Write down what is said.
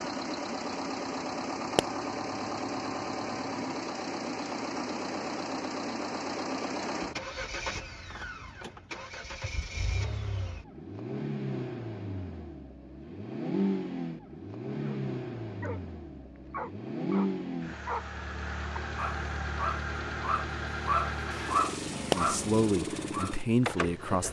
Slowly and painfully across